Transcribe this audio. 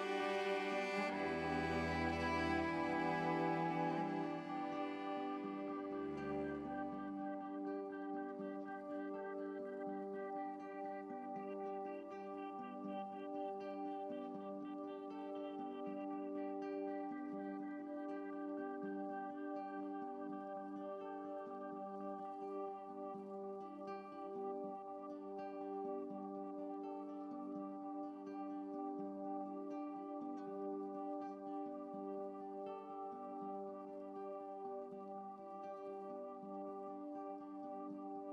(no speech)